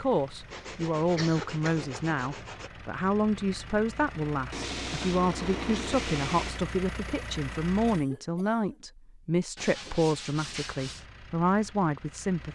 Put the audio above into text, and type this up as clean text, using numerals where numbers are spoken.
course, you are all milk and roses now, but how long do you suppose that will last if you are to be cooped up in a hot, stuffy little kitchen from morning till night? Miss Tripp paused dramatically, her eyes wide with sympathy.